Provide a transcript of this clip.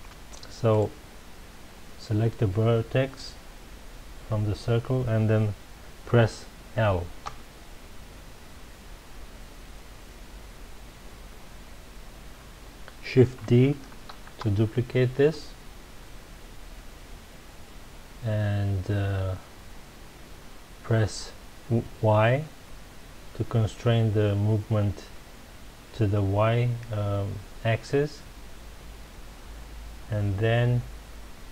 So select the vertex from the circle and then press L. Shift D to duplicate this, and press Y to constrain the movement to the Y axis, and then